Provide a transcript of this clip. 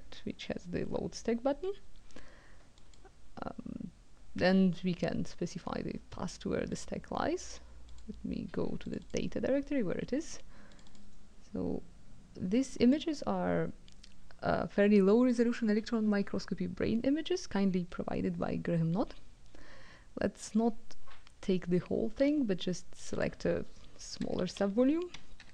which has the load stack button. Then we can specify the path to where the stack lies. Let me go to the data directory where it is. So these images are fairly low resolution electron microscopy brain images, kindly provided by Graham Knott. Let's not take the whole thing, but just select a smaller subvolume